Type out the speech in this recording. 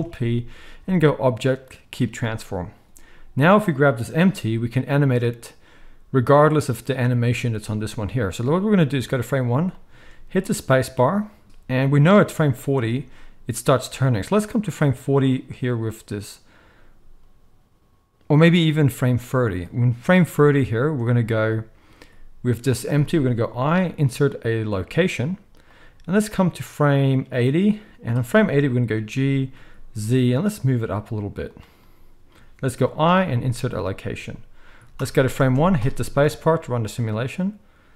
P and go Object, Keep Transform. Now if we grab this empty, we can animate it regardless of the animation that's on this one here. So what we're going to do is go to frame 1, hit the space bar, and we know at frame 40 it starts turning. So let's come to frame 40 here with this, or maybe even frame 30. In frame 30 here, we're going to go with this empty, we're going to go I, insert a location, and let's come to frame 80, and on frame 80 we're going to go G, Z, and let's move it up a little bit. Let's go I and insert a location. Let's go to frame 1, hit the space bar to run the simulation.